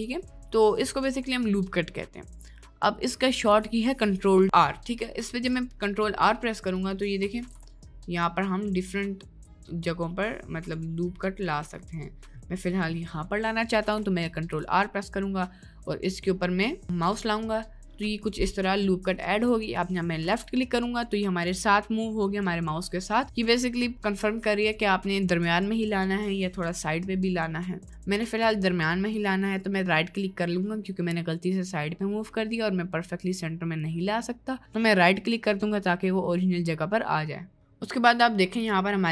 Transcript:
ठीक है। तो इसको बेसिकली हम लूप कट कहते हैं। अब इसका शॉर्ट की है Ctrl+R, ठीक है। इस पर जब मैं Ctrl+R प्रेस करूँगा तो ये देखें यहाँ पर हम डिफरेंट जगहों पर मतलब लूप कट ला सकते हैं। मैं फ़िलहाल यहाँ पर लाना चाहता हूँ तो मैं Ctrl+R प्रेस करूँगा और इसके ऊपर मैं माउस लाऊंगा तो ये कुछ इस तरह लूप कट ऐड होगी। अब यहाँ मैं लेफ्ट क्लिक करूँगा तो ये हमारे साथ मूव हो गया हमारे माउस के साथ। ये बेसिकली कंफर्म कर रही है कि आपने दरमियान में ही लाना है या थोड़ा साइड पे भी लाना है। मैंने फ़िलहाल दरमियान में ही लाना है तो मैं राइट क्लिक कर लूँगा क्योंकि मैंने गलती से साइड पे मूव कर दिया और मैं परफेक्टली सेंटर में नहीं ला सकता, तो मैं राइट क्लिक कर दूँगा ताकि वो ओरिजिनल जगह पर आ जाए। उसके बाद आप देखें यहाँ पर हमारे